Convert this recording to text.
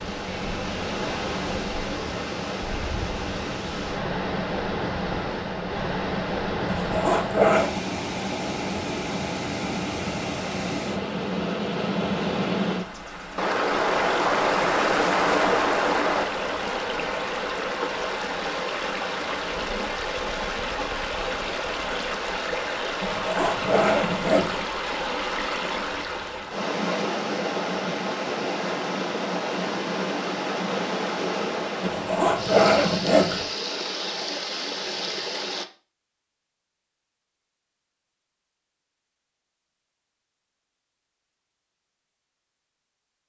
(no speech)